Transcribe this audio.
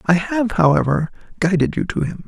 I have, however, guided you to him.